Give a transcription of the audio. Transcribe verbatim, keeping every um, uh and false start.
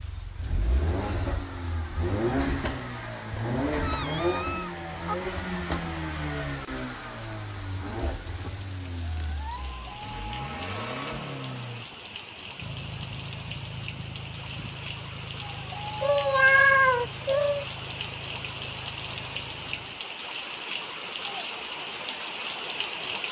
(no speech)